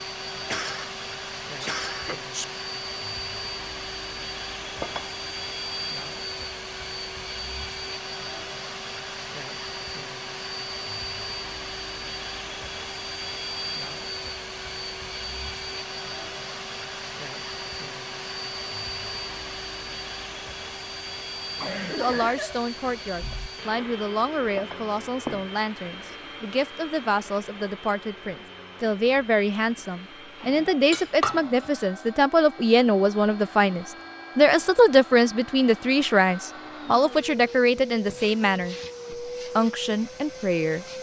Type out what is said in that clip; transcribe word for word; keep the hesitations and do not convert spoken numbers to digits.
Yes, yes. Yeah, yeah, yeah, yeah, yeah, To a large stone courtyard, lined with a long array of colossal stone lanterns, the gift of the vassals of the departed prince. Still, they are very handsome, and in the days of its magnificence, the temple of Ueno was one of the finest. There is little difference between the three shrines, all of which are decorated in the same manner: unction and prayer.